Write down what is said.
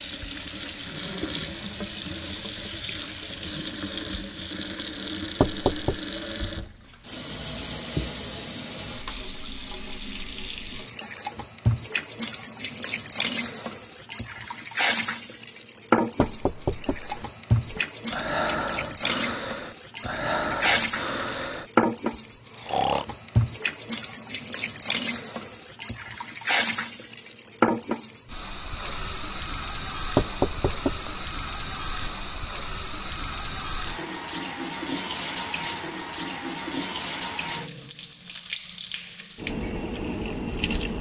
(no speech)